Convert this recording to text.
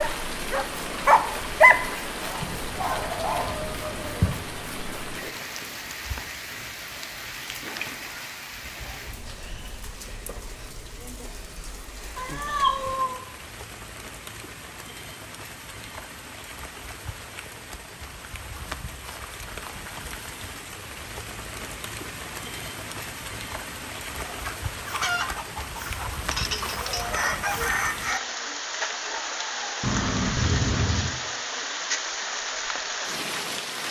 (no speech)